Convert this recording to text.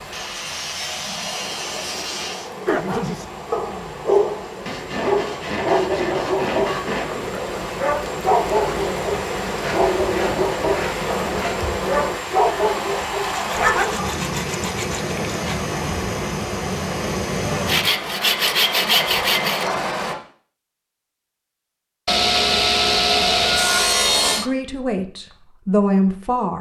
Agree to wait, though I am far